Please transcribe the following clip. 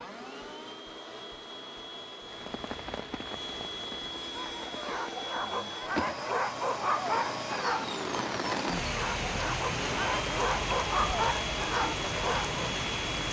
(no speech)